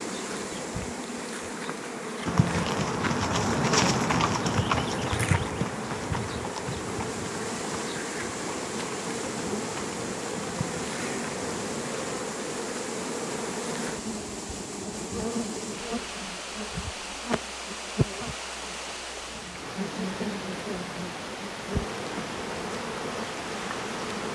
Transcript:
(no speech)